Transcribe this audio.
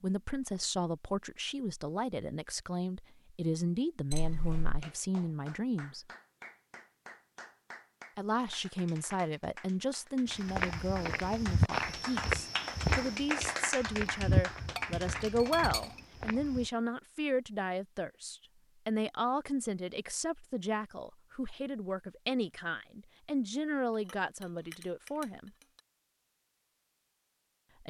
When the princess saw the portrait, she was delighted and exclaimed, "It is indeed the man whom I have seen in my dreams." At last she came in sight of it, and just then she met a girl driving a flock of geese. So the beasts said to each other, "Let us dig a well, and then we shall not fear to die of thirst." And they all consented except the jackal, who hated work of any kind, and generally got somebody to do it for him.